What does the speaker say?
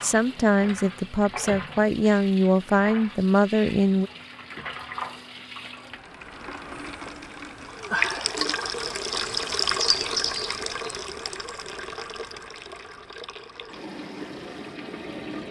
Sometimes, if the pups are quite young, you will find the mother in.